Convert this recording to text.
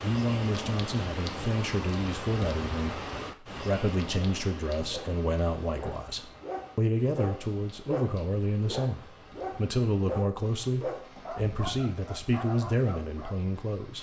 Meanwhile, Miss Johnson, having finished her duties for that evening, rapidly changed her dress and went out likewise, together towards Overcombe early in the summer. Matilda looked more closely, and perceived that the speaker was Derriman in plain clothes.